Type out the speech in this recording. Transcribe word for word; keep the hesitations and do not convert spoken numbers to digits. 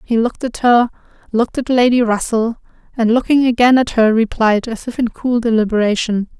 He looked at her, looked at Lady Russell, and looking again at her replied as if in cool deliberation,